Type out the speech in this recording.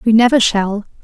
We never shall.